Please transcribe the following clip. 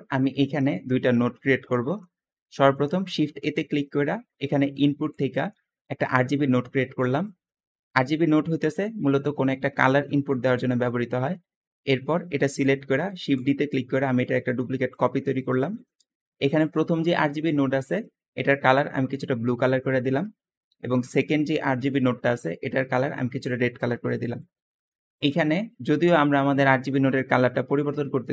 আমি এখানে দুইটা নোট ক্রিয়েট করব। সর্বপ্রথম শিফট এতে ক্লিক করে এখানে ইনপুট থেকে একটা RGB নোট ক্রিয়েট করলাম। RGB নোট হইতেছে মূলত কোনো একটা কালার ইনপুট দেওয়ার জন্য ব্যবহৃত হয়। এরপর এটা সিলেক্ট করে শিফট ডিতে ক্লিক করে আমি এটা একটা ডুপ্লিকেট কপি তৈরি করলাম। এখানে প্রথম যে RGB নোট আছে এটার কালার আমি কিছুটা ব্লু কালার করে দিলাম এবং সেকেন্ড যে RGB নোটটা আছে এটার কালার আমি কিছুটা রেড কালার করে দিলাম। এখানে যদিও আমরা আমাদের RGB নোটের কালারটা পরিবর্তন করতে